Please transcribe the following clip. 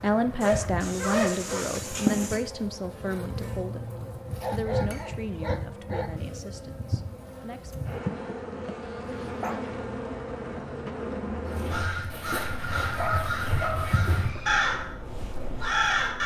Alan passed down one end of the rope and then braced himself firmly to hold it. There was no tree near enough to be of any assistance. Next.